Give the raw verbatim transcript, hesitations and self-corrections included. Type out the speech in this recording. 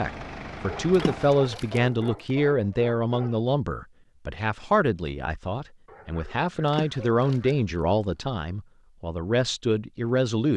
for two of the fellows began to look here and there among the lumber, but half-heartedly, I thought, and with half an eye to their own danger all the time, while the rest stood irresolute